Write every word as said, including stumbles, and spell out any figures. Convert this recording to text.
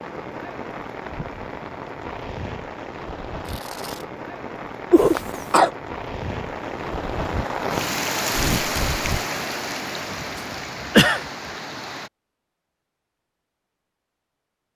(no speech)